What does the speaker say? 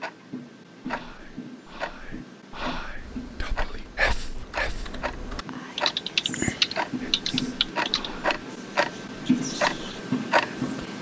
(no speech)